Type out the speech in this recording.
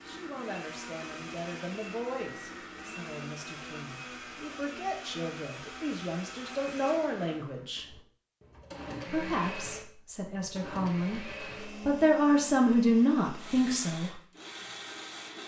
"She won't understand them better than the boys," said old Mr. King. "You forget, children, that these youngsters don't know our language." "Perhaps," said Esther calmly, "but there are some who do not think so."